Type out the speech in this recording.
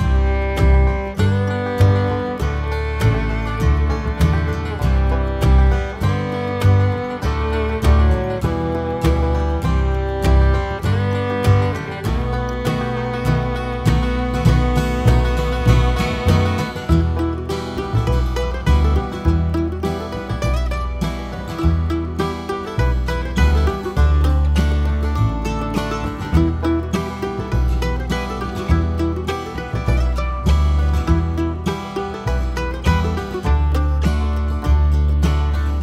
(no speech)